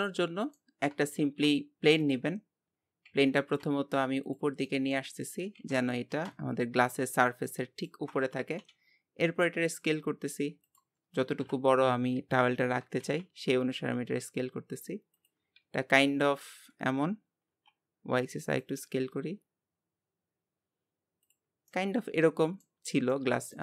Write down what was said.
জন্য একটা simply plane নেবেন। প্লেনটা প্রথমত আমি উপর দিকে নিয়ে আসতেছি যেন এটা আমাদের গ্লাসের সারফেসের ঠিক উপরে থাকে। এরপর এটার স্কেল করতেছি, যতটুকু বড় আমি টাওয়েলটা রাখতে চাই সেই অনুসারে আমি এটা স্কেল করতেছি। এটা কাইন্ড অফ এমন, ওয়াই অ্যাক্সিস একটু স্কেল করি, কাইন্ড অফ এরকম ছিল গ্লাস